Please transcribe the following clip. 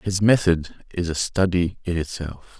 His method is a study in itself.